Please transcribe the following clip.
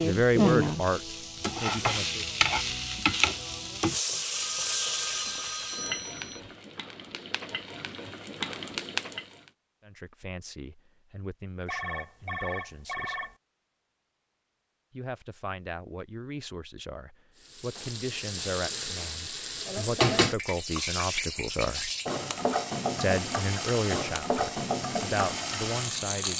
The very word art may become a statement. Eccentric fancy and with emotional indulgences. You have to find out what your resources are, what conditions are at command, and what the difficulties and obstacles are. Said in an earlier chapter about the one-sided